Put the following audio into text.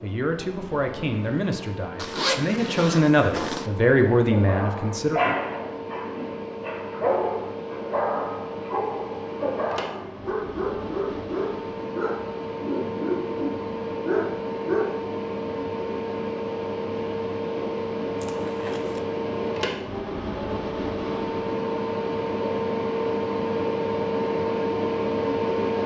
A year or two before I came, their minister died, and they had chosen another, a very worthy man of considerable.